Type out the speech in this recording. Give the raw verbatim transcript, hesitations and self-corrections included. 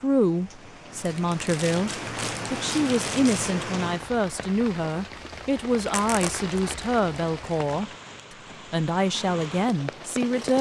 "True," said Montraville, "but she was innocent when I first knew her. It was I seduced her, Belcour, and I shall again see return."